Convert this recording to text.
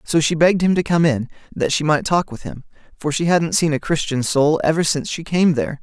So she begged him to come in, that she might talk with him, for she hadn't seen a Christian soul ever since she came there.